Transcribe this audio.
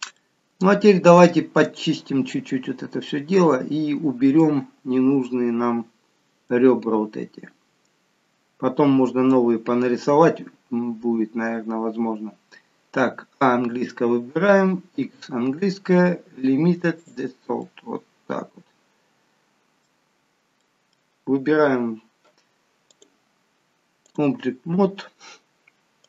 Ну а теперь давайте подчистим чуть-чуть вот это все дело и уберем ненужные нам ребра вот эти. Потом можно новые понарисовать, будет, наверное, возможно. Так, А английское выбираем, X английское, Limited Default. Вот так вот. Выбираем Object Mode.